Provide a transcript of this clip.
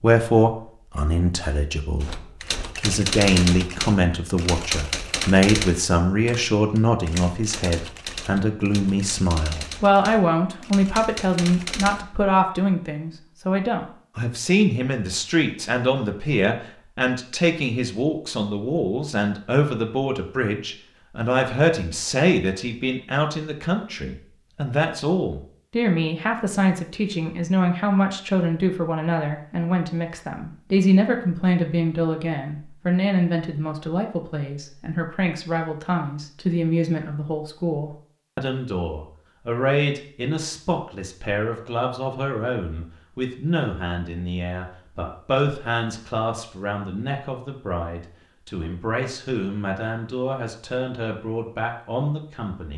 wherefore unintelligible, is again the comment of the watcher, made with some reassured nodding of his head and a gloomy smile. Well, I won't, only Papa tells me not to put off doing things, so I don't. I've seen him in the street and on the pier, and taking his walks on the walls and over the border bridge, and I've heard him say that he'd been out in the country, and that's all. Dear me, half the science of teaching is knowing how much children do for one another, and when to mix them. Daisy never complained of being dull again, for Nan invented the most delightful plays, and her pranks rivaled Tommy's, to the amusement of the whole school. Madame Dor, arrayed in a spotless pair of gloves of her own, with no hand in the air, but both hands clasped round the neck of the bride, to embrace whom Madame Dor has turned her broad back on the company.